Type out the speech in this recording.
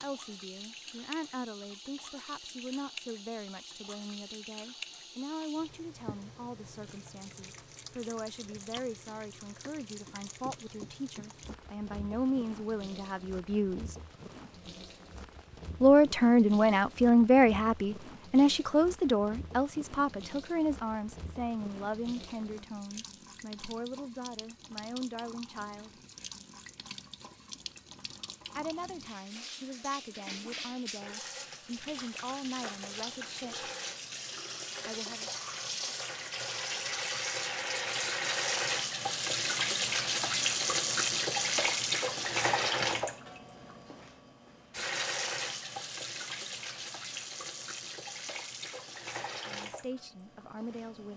Elsie, dear, your Aunt Adelaide thinks perhaps you were not so very much to blame the other day, and now I want you to tell me all the circumstances, for though I should be very sorry to encourage you to find fault with your teacher, I am by no means willing to have you abused. Laura turned and went out feeling very happy, and as she closed the door, Elsie's papa took her in his arms, saying in loving, tender tones, "My poor little daughter, my own darling child." At another time, she was back again with Armadale, imprisoned all night on the wrecked ship. I will have a... station of Armadale's widow.